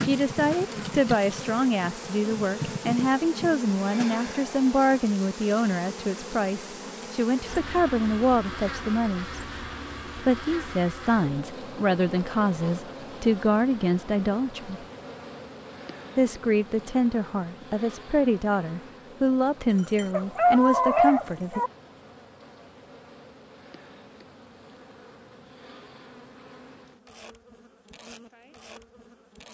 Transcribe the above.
He decided to buy a strong ass to do the work, and having chosen one, and after some bargaining with the owner as to its price, she went to the cupboard in the wall to fetch the money. But he says signs rather than causes to guard against idolatry. This grieved the tender heart of his pretty daughter, who loved him dearly, and was the comfort of his